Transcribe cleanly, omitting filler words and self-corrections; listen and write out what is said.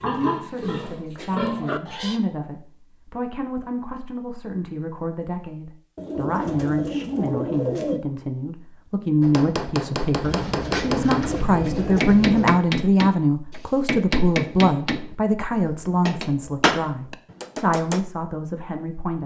I'm not certain for the exact year, the unit of it, though I can with unquestionable certainty record the decade. The rotten errand she men are hanging," he continued, looking new at the piece of paper. He was not surprised at their bringing him out into the avenue, close to the pool of blood, by the coyotes long since licked dry. I only saw those of Henry Poindexter.